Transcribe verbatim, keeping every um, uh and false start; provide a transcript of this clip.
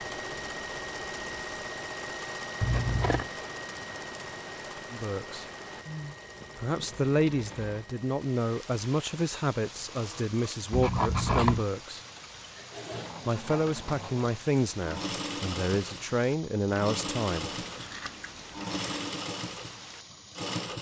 Books. Perhaps the ladies there did not know as much of his habits as did Missus Walker at Scumberg's. My fellow is packing my things now, and there is a train in an hour's time.